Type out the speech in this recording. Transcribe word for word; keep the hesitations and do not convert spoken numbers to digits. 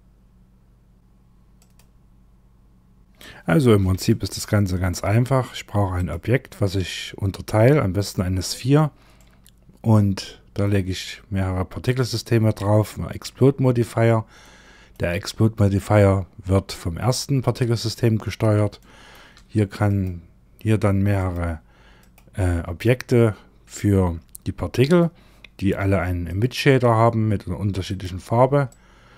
Also im Prinzip ist das Ganze ganz einfach. Ich brauche ein Objekt, was ich unterteile, am besten eine Sphäre. Und da lege ich mehrere Partikelsysteme drauf, ein Explode Modifier. Der Explode Modifier wird vom ersten Partikelsystem gesteuert. Hier kann hier dann mehrere äh, Objekte für die Partikel, die alle einen Emit Shader haben mit einer unterschiedlichen Farbe.